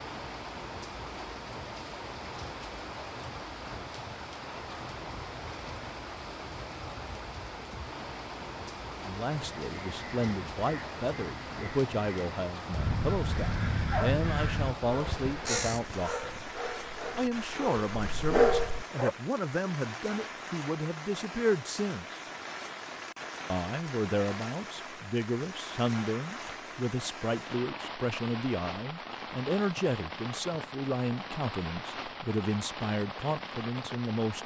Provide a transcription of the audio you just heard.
Lastly, the splendid white feathers with which I will have my pillow stuffed. Then I shall fall asleep without rocking. I am sure of my servants, and if one of them had done it, he would have disappeared since. 5 or thereabouts, vigorous, sunburnt, with a sprightly expression of the eye, and energetic and self-reliant countenance, would have inspired confidence in the most